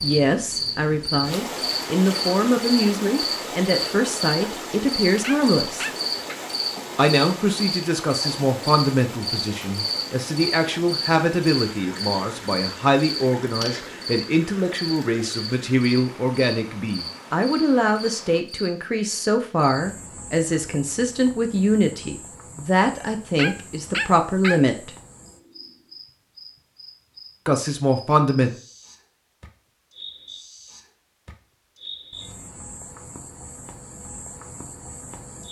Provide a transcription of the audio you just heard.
"Yes," I replied, "in the form of amusement, and at first sight it appears harmless." I now proceed to discuss his more fundamental position as to the actual habitability of Mars by a highly organized and intellectual race of material organic beings. I would allow the state to increase so far as is consistent with unity. That, I think, is the proper limit. Discuss his more fundamental.